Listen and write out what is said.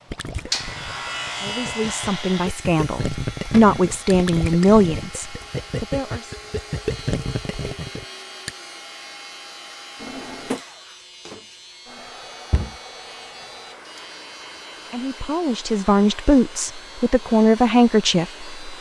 Always lose something by scandal, notwithstanding your millions. But there are... And he polished his varnished boots with the corner of a handkerchief